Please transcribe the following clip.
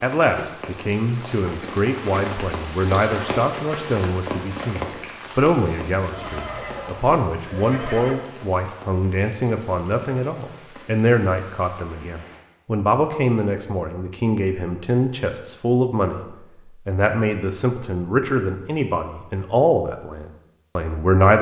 At last they came to a great wide plain, where neither stock nor stone was to be seen, but only a gallows tree, upon which one poor wight hung dancing upon nothing at all. And there night caught them again. When Baba came the next morning, the king gave him 10 chests full of money, and that made the simpleton richer than anybody in all that land, where neither